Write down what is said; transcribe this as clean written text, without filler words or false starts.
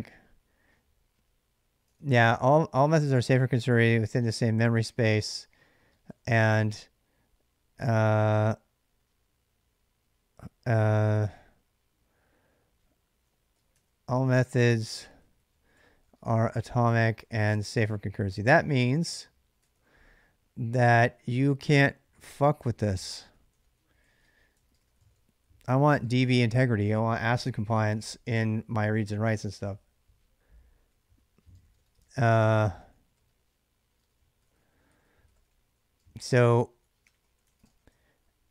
Yeah, all methods are safe for conserving within the same memory space, and all methods are atomic and safe for concurrency. That means that you can't fuck with this. I want DB integrity. I want ACID compliance in my reads and writes and stuff. So